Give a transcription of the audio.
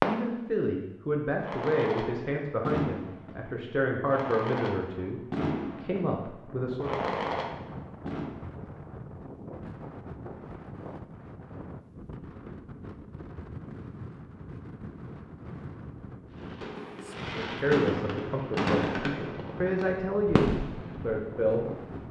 Even Philly, who had backed away with his hands behind him, after staring hard for a minute or two, came up with a sort of... careless of the comfort of most people. "Pray as I tell you," declared Phil.